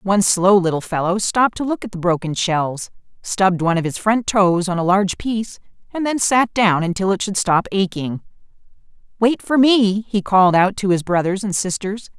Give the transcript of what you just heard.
One slow little fellow stopped to look at the broken shells, stubbed one of his front toes on a large piece, and then sat down until it should stop aching. "Wait for me," he called out to his brothers and sisters.